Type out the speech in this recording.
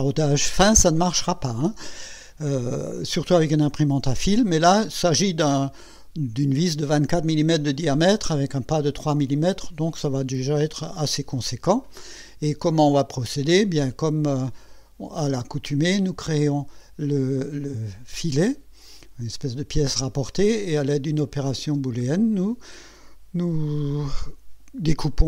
rodage fin, ça ne marchera pas, hein. Surtout avec une imprimante à fil, mais là, il s'agit d'une vis de 24 mm de diamètre avec un pas de 3 mm, donc ça va déjà être assez conséquent. Et comment on va procéder? Bien, comme à l'accoutumée, nous créons le filet, une espèce de pièce rapportée, et à l'aide d'une opération booléenne, nous découpons